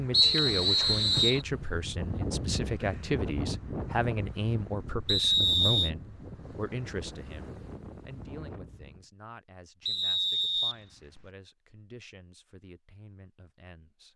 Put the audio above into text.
material which will engage a person in specific activities, having an aim or purpose of moment or interest to him, and dealing with things not as gymnastic appliances but as conditions for the attainment of ends.